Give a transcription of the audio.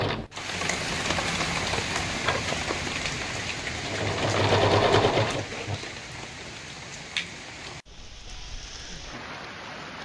(no speech)